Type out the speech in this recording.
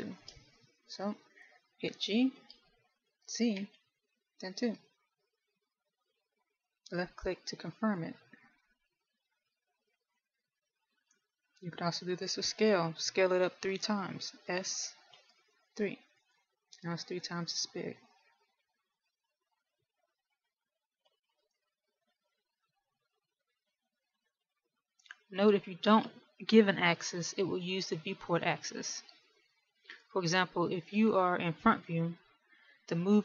So hit G, C, then 2. Left click to confirm it. You could also do this with scale. Scale it up 3 times. S, 3. Now it's 3 times as big. Note if you don't give an axis, it will use the viewport axis. For example, if you are in front view, the move